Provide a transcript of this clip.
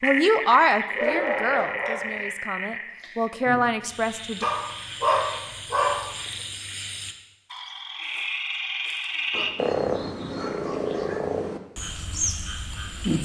Well, you are a queer girl, was Mary's comment, while Caroline expressed her...